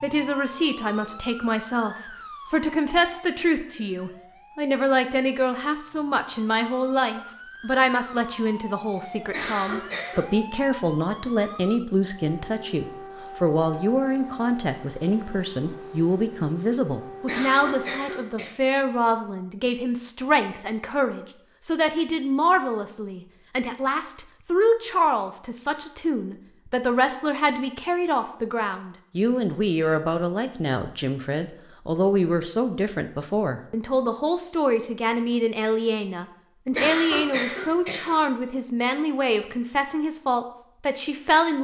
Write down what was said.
It is a receipt I must take myself, for to confess the truth to you, I never liked any girl half so much in my whole life. But I must let you into the whole secret, Tom. But be careful not to let any Blueskin touch you, for while you are in contact with any person, you will become visible. But now the sight of the fair Rosalind gave him strength and courage, so that he did marvelously, and at last threw Charles to such a tune that the wrestler had to be carried off the ground. You and we are about alike now, Jimfred, although we were so different before. And told the whole story to Ganymede and Aliena, and Aliena was so charmed with his manly way of confessing his faults that she fell in